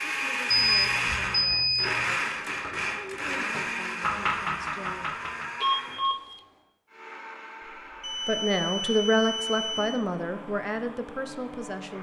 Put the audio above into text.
But now, to the relics left by the mother, were added the personal possessions